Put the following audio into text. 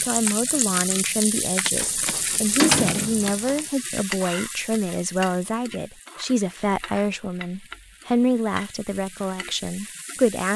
so I mowed the lawn and trimmed the edges. And he said he never had a boy trim it as well as I did. She's a fat Irish woman. Henry laughed at the recollection. Good